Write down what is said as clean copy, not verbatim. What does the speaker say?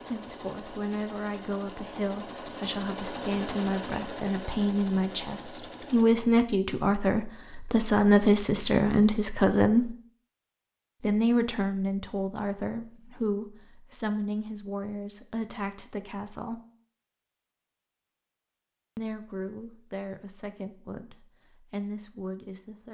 Henceforth, whenever I go up a hill, I shall have a scant in my breath and a pain in my chest." He was nephew to Arthur, the son of his sister and his cousin. Then they returned and told Arthur, who, summoning his warriors, attacked the castle. There grew there a second wood, and this wood is the third.